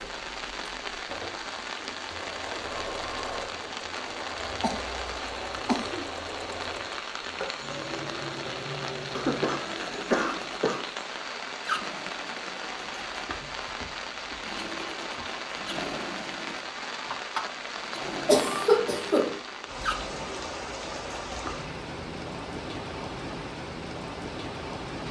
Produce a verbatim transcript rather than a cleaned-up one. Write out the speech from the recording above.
(no speech)